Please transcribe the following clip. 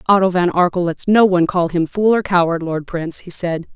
Otto von Arkel lets no one call him fool or coward, Lord Prince, he said.